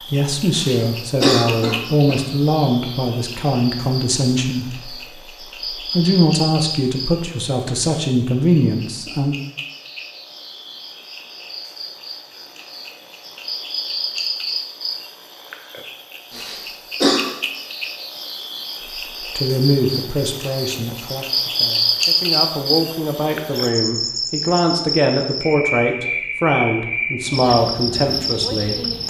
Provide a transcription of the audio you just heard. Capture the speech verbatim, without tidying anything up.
"Yes, monsieur," said Raoul, almost alarmed by this kind condescension. "I do not ask you to put yourself to such inconvenience, and—" to remove the perspiration that collected there. Getting up and walking about the room, he glanced again at the portrait, frowned, and smiled contemptuously.